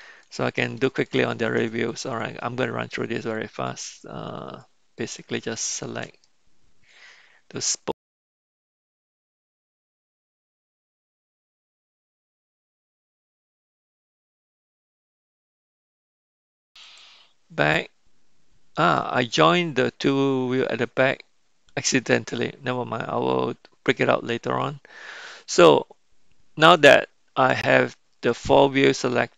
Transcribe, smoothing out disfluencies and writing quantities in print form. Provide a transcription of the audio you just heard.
So I can do quickly on the reviews. All right, I'm going to run through this very fast. Basically, just select the spot. Back. I joined the two wheel at the back accidentally. Never mind, I will break it out later on. So now that I have the 4 wheel selected,